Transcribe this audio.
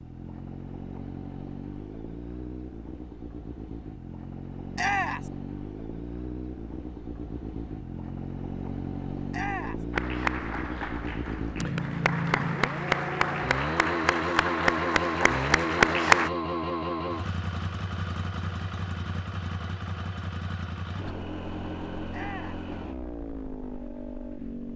(no speech)